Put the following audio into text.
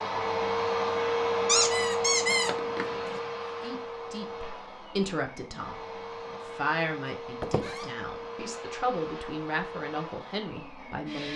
Deep. Interrupted Tom. The fire might be deep down. Increase the trouble between Raffer and Uncle Henry by many